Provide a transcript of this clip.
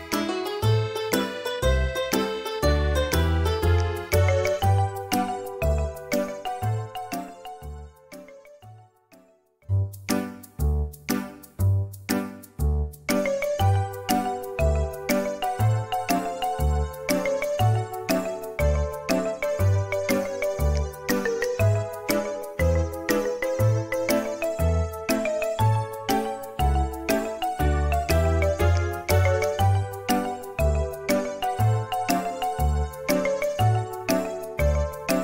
(no speech)